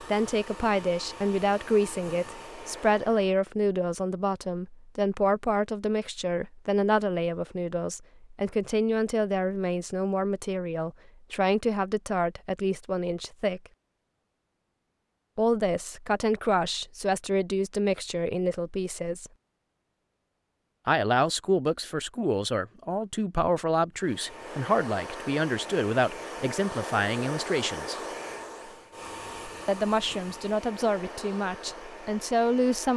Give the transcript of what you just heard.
Then take a pie dish and without greasing it, spread a layer of noodles on the bottom, then pour part of the mixture, then another layer of noodles, and continue until there remains no more material, trying to have the tart at least 1 inch thick. All this cut and crush so as to reduce the mixture in little pieces. I allow schoolbooks for schools are all too powerful abstruse and hard-like to be understood without exemplifying illustrations. That the mushrooms do not absorb it too much, and so lose some